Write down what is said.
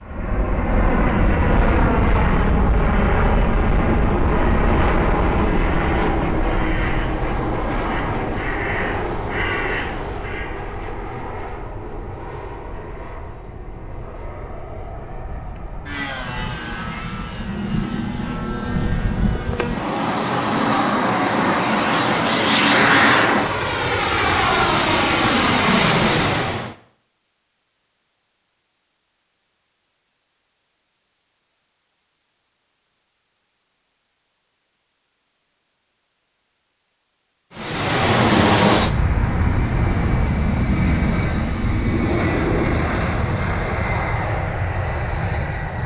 (no speech)